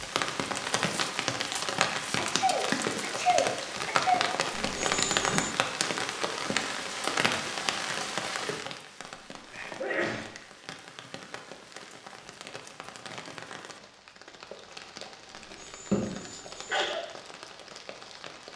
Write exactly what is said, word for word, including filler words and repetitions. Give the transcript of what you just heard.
(no speech)